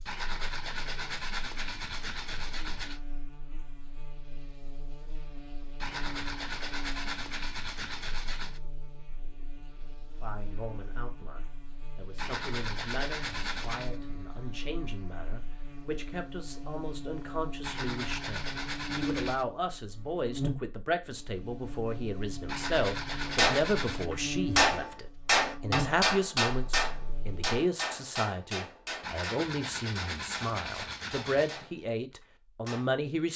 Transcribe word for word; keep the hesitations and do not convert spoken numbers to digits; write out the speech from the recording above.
By Norman Outler. There was something in his manner, his quiet and unchanging manner, which kept us almost unconsciously restrained. He would allow us, as boys, to quit the breakfast table before he had risen himself, but never before she had left it. In his happiest moments, in the gayest society, I have only seen him smile. The bread he ate, on the money he received,